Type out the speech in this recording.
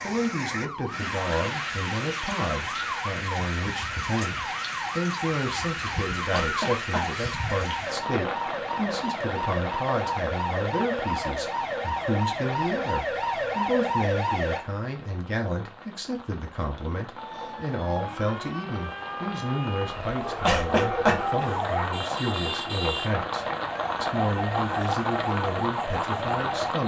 Ladies looked at the dog and then at Pod, not knowing which to thank, then feeling sensitive about accepting the best part of the steak, insisted upon Pod's having one of their pieces and coonskin the other, and both men, being kind and gallant, accepted the compliment, and all fell to eating. These numerous bites, however, were followed by more serious ill effects. Next morning he visited the noted petrified stomach